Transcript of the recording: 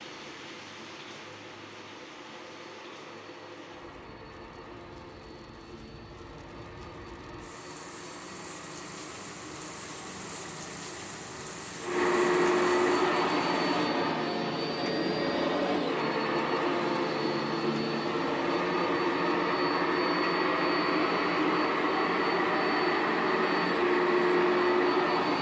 (no speech)